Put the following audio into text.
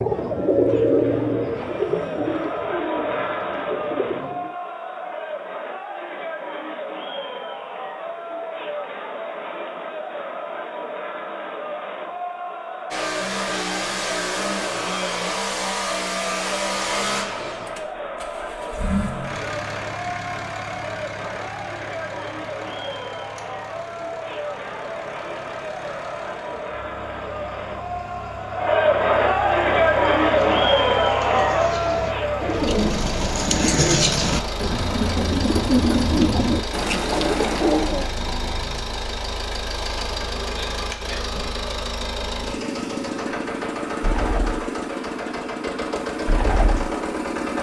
(no speech)